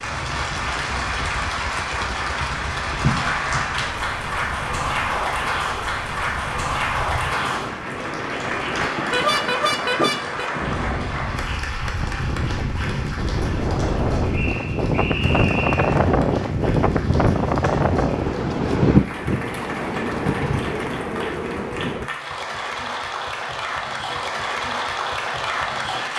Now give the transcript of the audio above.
(no speech)